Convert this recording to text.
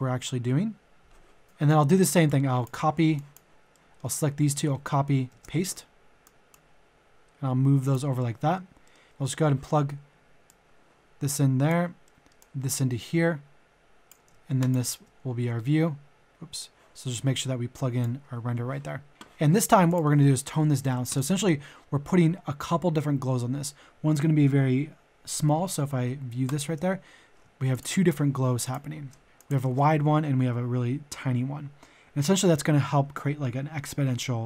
we're actually doing. And then I'll do the same thing. I'll select these two, I'll copy, paste. And I'll move those over like that. I'll just go ahead and plug this in there, this into here, and then this will be our view. Oops. So just make sure that we plug in our render right there. And this time what we're gonna do is tone this down. So essentially we're putting a couple different glows on this. One's gonna be very small. So if I view this right there, we have two different glows happening. We have a wide one and we have a really tiny one. And essentially that's gonna help create like an exponential